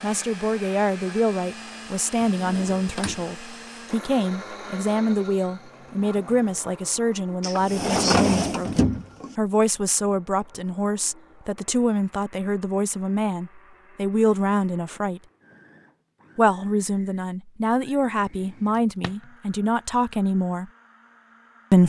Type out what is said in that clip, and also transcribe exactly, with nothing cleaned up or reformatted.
Master Bourgaillard, the wheelwright, was standing on his own threshold. He came, examined the wheel, and made a grimace like a surgeon when the latter thinks a bone is broken. Her voice was so abrupt and hoarse that the two women thought they heard the voice of a man. They wheeled round in a fright. "Well," resumed the nun, "now that you are happy, mind me, and do not talk any more."